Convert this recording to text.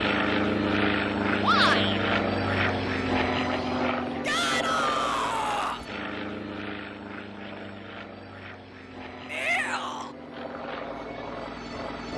(no speech)